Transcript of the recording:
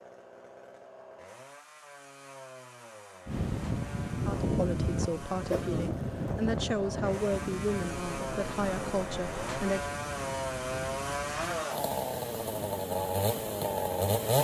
Politics or party feeling, and that shows how worthy women are of that higher culture and that